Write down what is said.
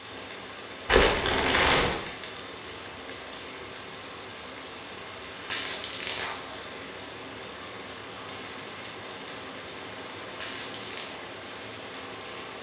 (no speech)